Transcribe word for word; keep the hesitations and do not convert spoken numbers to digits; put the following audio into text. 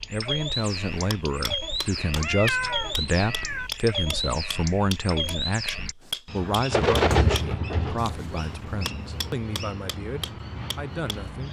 Every intelligent laborer who can adjust, adapt, fit himself for more intelligent action will rise above the machine and profit by its presence. Pulling me by my beard, I'd done nothing.